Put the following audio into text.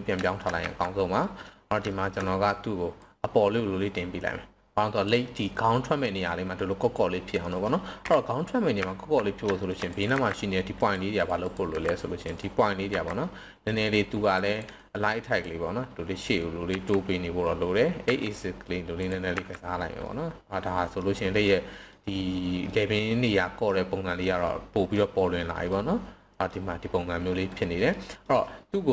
ပြန်ပြောင်းထားလိုက်ရင်အကောင်းဆုံးပါအဲ့ဒီမှာကျွန်တော်ကသူ့ကိုအပေါ်လေးတင်ပြလိုက်မယ်ဘာလို့ဆိုတော့လိတ်ဒီခေါင်းထွက်မဲ့နေရာလေးမှာဒီလိုကော့လေးဖြစ်အောင်လို့ပေါ့နော်အဲ့တော့ခေါင်းထွက်မဲ့နေရာမှာကော့လေးဖြစ်ဖို့ဆိုလို့ရှိရင်ဘေးနားမှာရှိနေတဲ့ဒီ point လေးတွေကဘာလို့ပို့လို့လဲဆိုလို့ရှိရင်ဒီ point လေးတွေကပေါ့နော်နည်းနည်းလေးသူကလည်းအလိုက်ထိုက်ကလေးပေါ့နော်ဒီလိုရှေ့ကိုလေးတိုးပေးနေဖို့တော့လိုတယ်အဲ့ axis ကလေးလေးနည်းနည်းလေးကစားလိုက်မယ်ပေါ့နော်ဒါဆိုလို့ရှိရင်လေးရဲ့ဒီ level နေရာကော့တဲ့ပုံစံလေးကတော့ပို့ပြီးတော့ပေါ်လွင်လာပြီပေါ့နော်ဒီမှာဒီပုံစံမျိုးလေးဖြစ်နေတယ်အဲ့တော့သူ့